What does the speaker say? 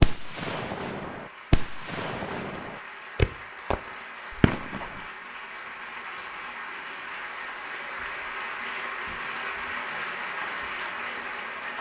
(no speech)